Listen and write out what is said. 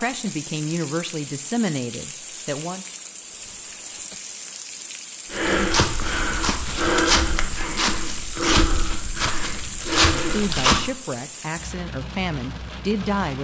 impression became universally disseminated that one... by shipwreck, accident, or famine, did die